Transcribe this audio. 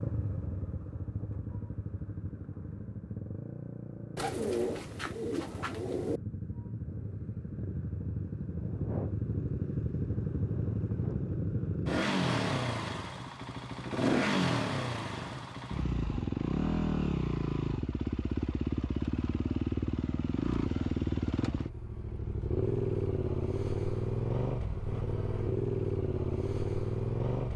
(no speech)